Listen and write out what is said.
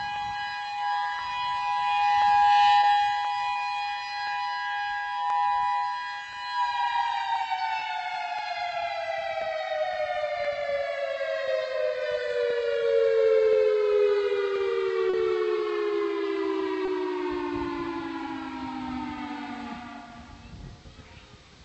(no speech)